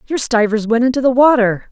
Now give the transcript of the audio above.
Your stivers went into the water.